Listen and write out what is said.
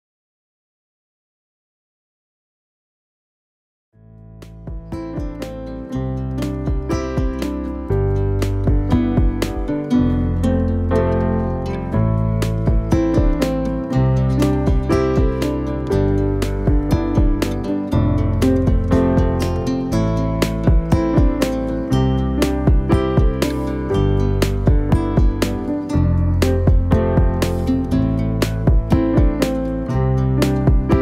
(no speech)